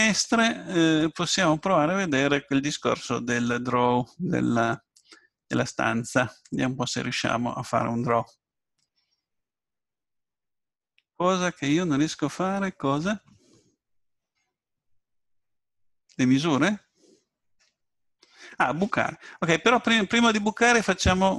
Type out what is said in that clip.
finestre possiamo provare a vedere quel discorso del draw della stanza. Vediamo un po' se riusciamo a fare un draw. Cosa che io non riesco a fare, cosa? Le misure? Ah, bucare. Ok, però prima di bucare facciamo